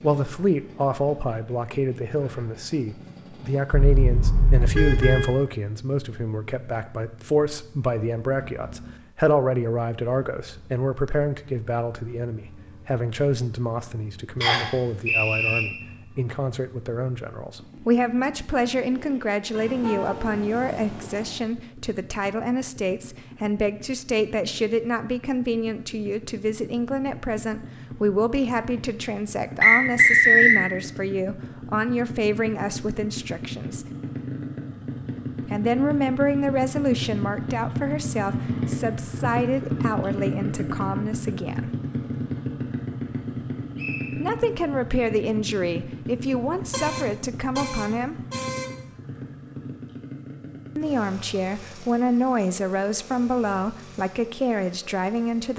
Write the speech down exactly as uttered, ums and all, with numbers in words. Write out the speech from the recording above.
While the fleet off Olpi blockaded the hill from the sea, the Acarnanians and a few of the Amphilochians, most of whom were kept back by force by the Ambraciots, had already arrived at Argos and were preparing to give battle to the enemy, having chosen Demosthenes to command the whole of the allied army, in concert with their own generals. We have much pleasure in congratulating you upon your accession to the title and estates, and beg to state that should it not be convenient to you to visit England at present, we will be happy to transact all necessary matters for you, on your favoring us with instructions. And then, remembering the resolution marked out for herself, subsided outwardly into calmness again. Nothing can repair the injury, if you once suffer it to come upon him. In the armchair, when a noise arose from below, like a carriage driving into the